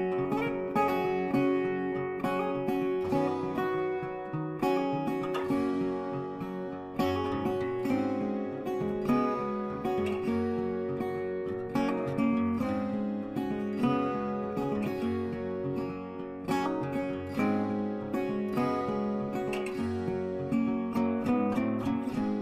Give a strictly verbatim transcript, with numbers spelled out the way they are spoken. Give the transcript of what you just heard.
(no speech)